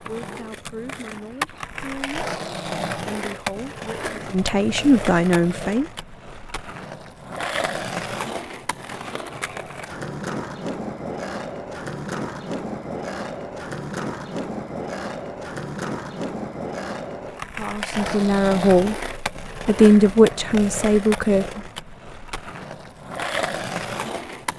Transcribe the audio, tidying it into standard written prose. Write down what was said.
Wilt thou prove, my lord, and behold representation of thine own fame? Passed into a narrow hall, at the end of which hung a sable curtain.